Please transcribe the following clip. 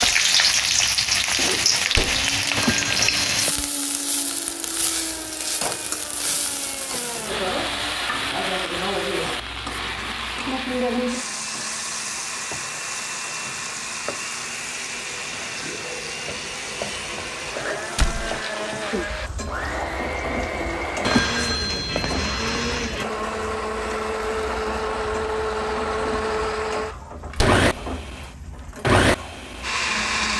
(no speech)